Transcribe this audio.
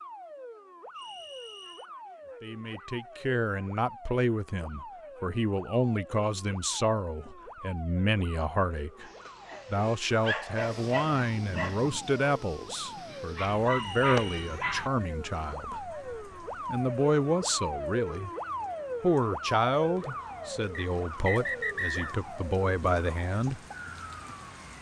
They may take care and not play with him, for he will only cause them sorrow and many a heartache. Thou shalt have wine and roasted apples, for thou art verily a charming child. And the boy was so, really. Poor child, said the old poet, as he took the boy by the hand.